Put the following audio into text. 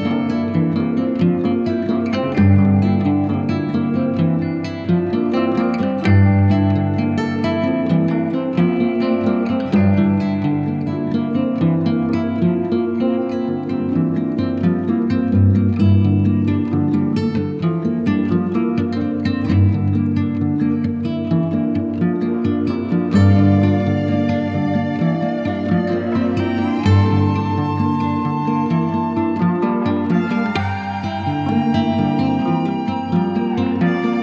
(no speech)